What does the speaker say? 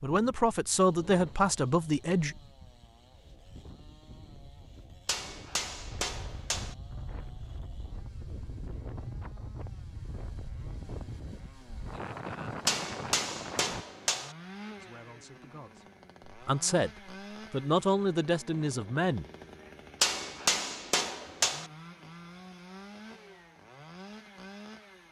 But when the Prophet saw that they had passed above the edge, and said that not only the destinies of men,